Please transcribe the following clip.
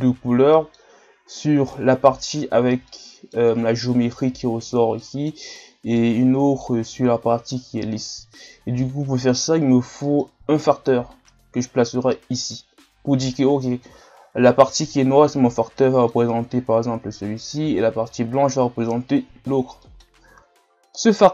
de couleurs sur la partie avec la géométrie qui ressort ici et une autre sur la partie qui est lisse. Et du coup, pour faire ça, il me faut un facteur que je placerai ici pour dire que ok, la partie qui est noire, c'est mon facteur, va représenter par exemple celui-ci, et la partie blanche va représenter l'autre. Ce facteur